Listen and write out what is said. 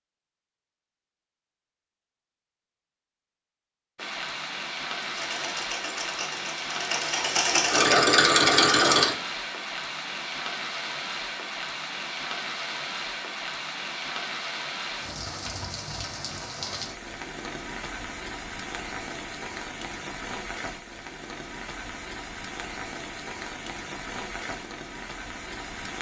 (no speech)